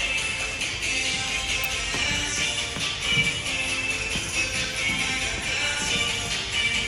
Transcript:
(no speech)